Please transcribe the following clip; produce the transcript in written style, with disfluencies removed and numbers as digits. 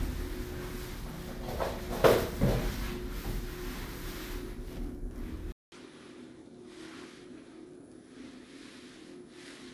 (no speech)